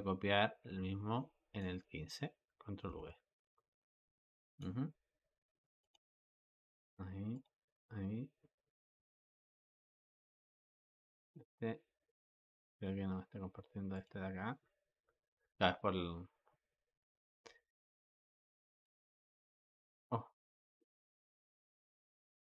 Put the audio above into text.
copiar el mismo en el 15. Control V. Ahí. Creo que no me está compartiendo este de acá. Es por el...